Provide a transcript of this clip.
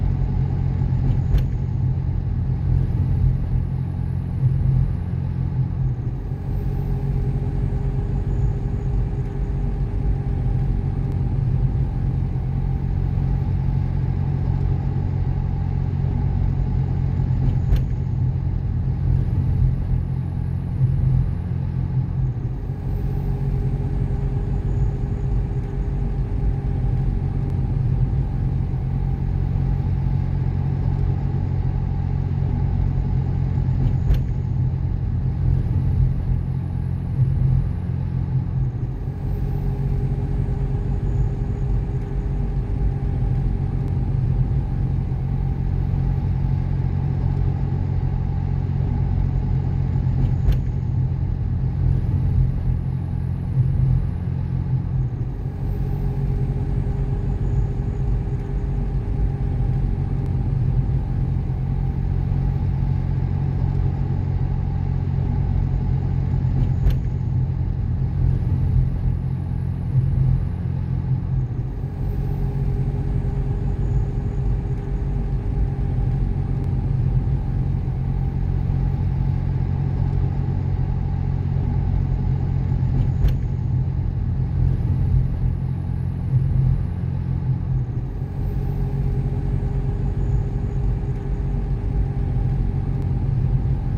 (no speech)